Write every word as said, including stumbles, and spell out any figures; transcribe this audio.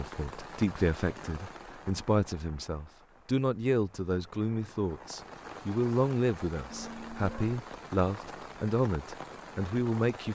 Port, deeply affected, in spite of himself. Do not yield to those gloomy thoughts. You will long live with us, happy, loved, and honored, and we will make you